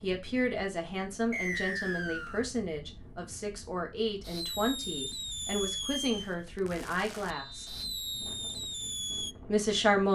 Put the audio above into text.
He appeared as a handsome and gentlemanly personage of 6 or 8 and 20, and was quizzing her through an eyeglass. Mrs. Charmot